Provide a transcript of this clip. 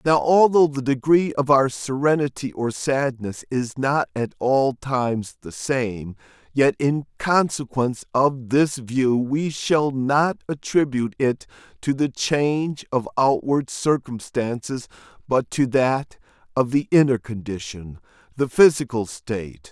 Now, although the degree of our serenity or sadness is not at all times the same, yet in consequence of this view we shall not attribute it to the change of outward circumstances, but to that of the inner condition, the physical state,